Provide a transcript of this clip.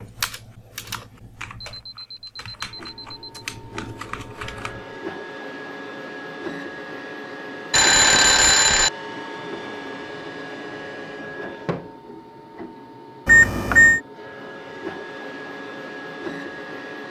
(no speech)